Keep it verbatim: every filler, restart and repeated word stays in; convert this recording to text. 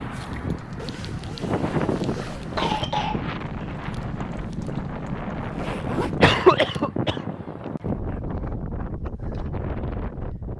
(no speech)